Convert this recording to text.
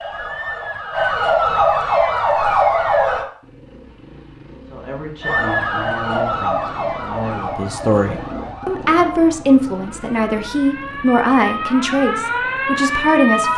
Every chipmunk his story. An adverse influence that neither he nor I can trace, which is parting us